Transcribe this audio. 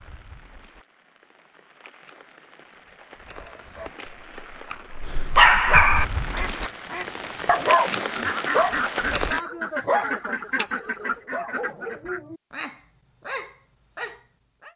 (no speech)